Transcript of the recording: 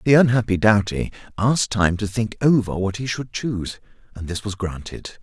The unhappy Doughty asked time to think over what he should choose, and this was granted.